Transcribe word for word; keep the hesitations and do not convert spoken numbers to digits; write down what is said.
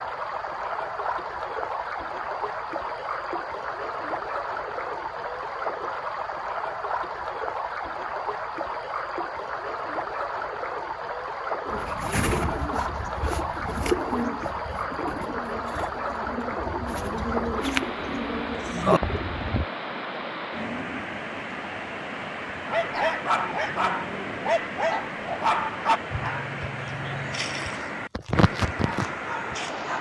(no speech)